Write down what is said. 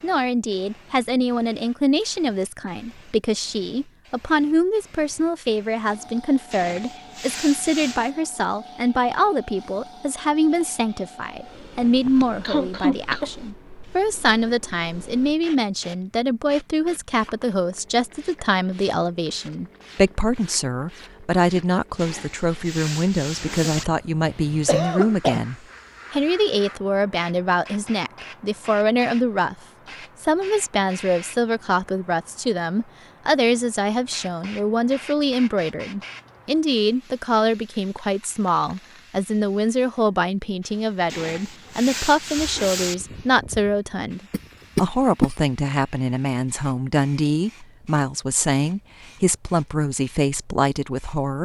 nor, indeed, has anyone an inclination of this kind, because she, upon whom this personal favor has been conferred, is considered by herself and by all the people as having been sanctified and made more holy by the action. For a sign of the times, it may be mentioned that a boy threw his cap at the host just at the time of the elevation. Beg pardon, sir, but I did not close the trophy room windows because I thought you might be using the room again. Henry VIII wore a band about his neck, the forerunner of the ruff. Some of his bands were of silver cloth with ruffs to them, others, as I have shown, were wonderfully embroidered. Indeed, the collar became quite small, as in the Windsor Holbein painting of Edward, and the puff in the shoulders not so rotund. A horrible thing to happen in a man's home, Dundee, Miles was saying, his plump rosy face blighted with horror.